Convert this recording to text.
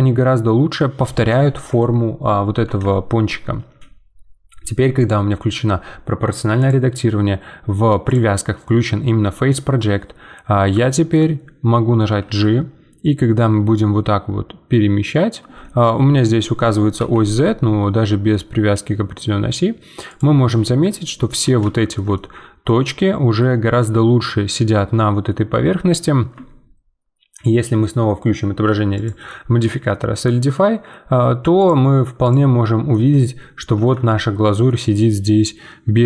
они гораздо лучше повторяют форму вот этого пончика. Теперь, когда у меня включено пропорциональное редактирование, в привязках включен именно Face Project, я теперь могу нажать G, и когда мы будем вот так вот перемещать, у меня здесь указывается ось Z, но даже без привязки к определенной оси, мы можем заметить, что все вот эти вот точки уже гораздо лучше сидят на вот этой поверхности. Если мы снова включим отображение модификатора Solidify, то мы вполне можем увидеть, что вот наша глазурь сидит здесь без